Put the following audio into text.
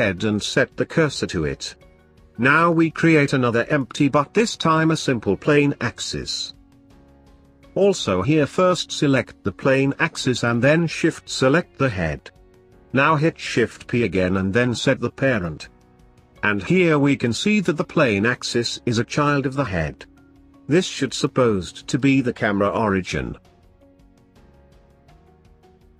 head and set the cursor to it. Now we create another empty but this time a simple plane axis. Also here first select the plane axis and then shift select the head. Now hit Shift P again and then set the parent. And here we can see that the plane axis is a child of the head. This should supposed to be the camera origin.